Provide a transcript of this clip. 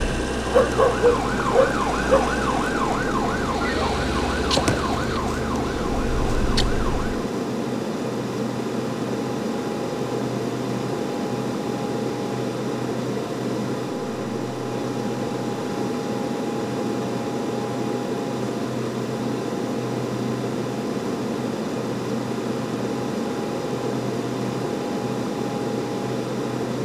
(no speech)